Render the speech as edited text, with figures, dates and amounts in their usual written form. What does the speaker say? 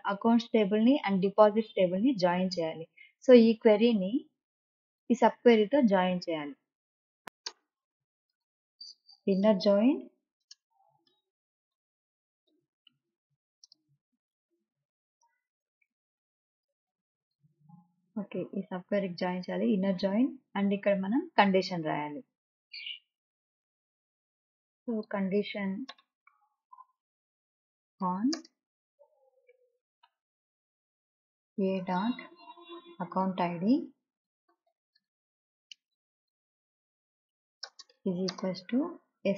Accounts టేబుల్ని and deposits టేబుల్ని join చేయాలి. So ఈ క్వెరీని ఈ సబ్ క్వెరీతో జాయిన్ చేయాలి. ఇన్నర్ జాయిన్ ఓకే, ఈ సబ్ క్వెరీకి జాయిన్ చేయాలి ఇన్నర్ జాయిన్. అండ్ ఇక్కడ మనం కండిషన్ రాయాలి. So condition on A dot account ID is equals to